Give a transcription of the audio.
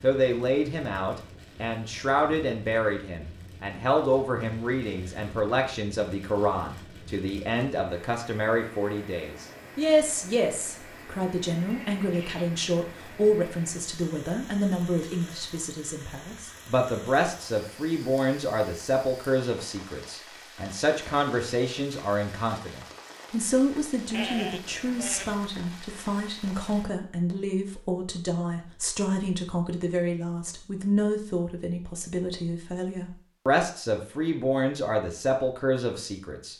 So they laid him out, and shrouded and buried him, and held over him readings and perlections of the Quran, to the end of the customary 40 days. Yes, yes, cried the general, angrily cutting short all references to the weather and the number of English visitors in Paris. But the breasts of freeborns are the sepulchres of secrets, and such conversations are incontinent. And so it was the duty of the true Spartan to fight and conquer and live or to die, striving to conquer to the very last, with no thought of any possibility of failure. Breasts of freeborns are the sepulchres of secrets,